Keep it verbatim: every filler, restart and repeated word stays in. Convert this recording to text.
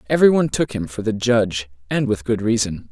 Everyone took him for the judge, and with good reason.